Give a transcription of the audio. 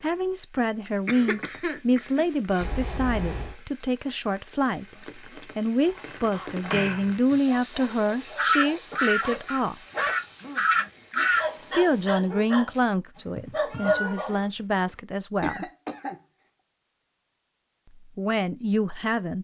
Having spread her wings, Miss Ladybug decided to take a short flight, and with Buster gazing dully after her, she flitted off. Still Johnny Green clung to it and to his lunch basket as well. When you haven't